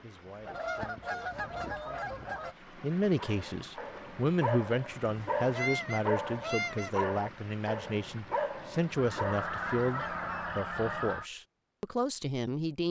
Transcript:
In many cases, women who ventured on hazardous matters did so because they lacked an imagination sensuous enough to feel their full force. Close to him, he deemed